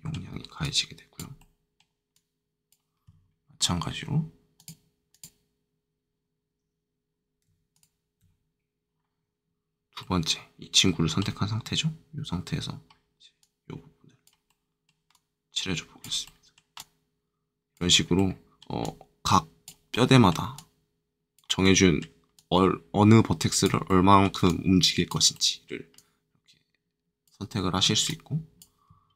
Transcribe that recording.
용량이 가해지게 되고요. 마찬가지로 두 번째 이 친구를 선택한 상태죠. 이 상태에서 이 부분을 칠해줘 보겠습니다. 이런 식으로 각 뼈대마다 정해준 어느 버텍스를 얼마만큼 움직일 것인지를 이렇게 선택을 하실 수 있고,